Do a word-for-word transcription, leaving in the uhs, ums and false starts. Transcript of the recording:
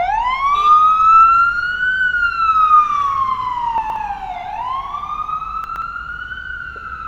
(no speech)